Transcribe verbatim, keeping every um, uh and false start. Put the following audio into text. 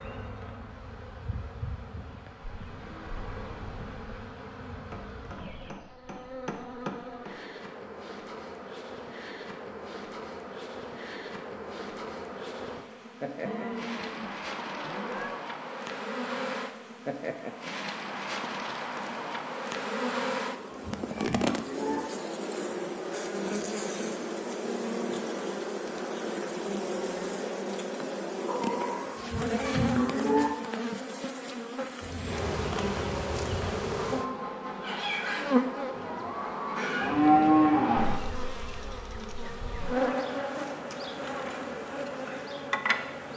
(no speech)